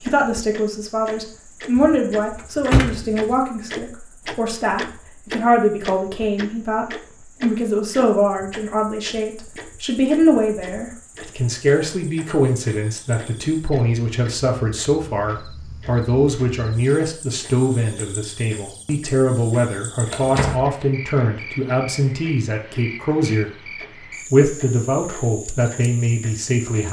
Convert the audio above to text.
She thought the stick was his father's, and wondered why so interesting a walking stick, or staff, it could hardly be called a cane, he thought, and because it was so large and oddly shaped, should be hidden away there. It can scarcely be coincidence that the 2 ponies which have suffered so far are those which are nearest the stove end of the stable. In terrible weather, our thoughts often turned to absentees at Cape Crozier, with the devout hope that they may be safely